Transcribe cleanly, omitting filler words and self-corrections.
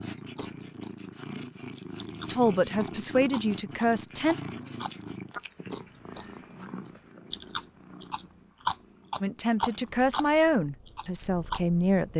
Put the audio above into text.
Talbot has persuaded you to curse 10... tempted to curse my own. Herself came near at this.